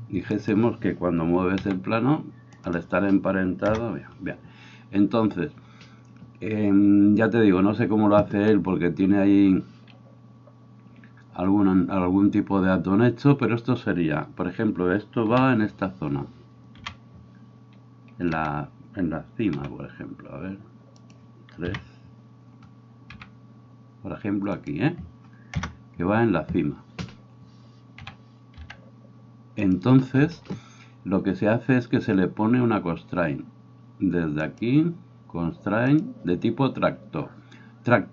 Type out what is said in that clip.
Dijésemos que cuando mueves el plano, al estar emparentado, bien. Entonces, ya te digo, no sé cómo lo hace él porque tiene ahí algún tipo de addon hecho, pero esto sería, por ejemplo, esto va en esta zona, en la cima, por ejemplo, a ver, 3, por ejemplo aquí, que va en la cima. Entonces, lo que se hace es que se le pone una constraint desde aquí, constraint de tipo tractor.